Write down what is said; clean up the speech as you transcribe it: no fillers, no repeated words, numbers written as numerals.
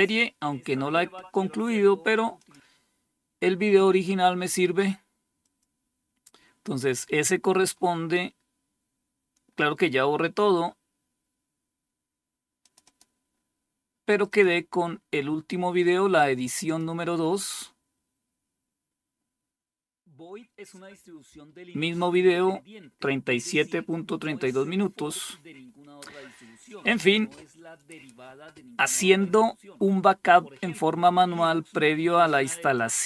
serie, aunque no la he concluido, pero el video original me sirve. Entonces ese corresponde, claro que ya borré todo, pero quedé con el último video, la edición número 2. Void es una distribución del mismo video, 37.32 minutos. En fin, haciendo un backup en forma manual previo a la instalación